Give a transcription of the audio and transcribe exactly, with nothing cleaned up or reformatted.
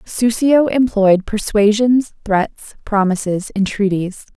Soussio employed persuasions, threats, promises, entreaties.